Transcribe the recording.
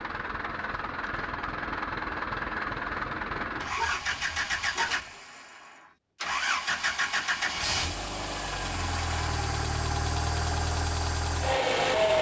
(no speech)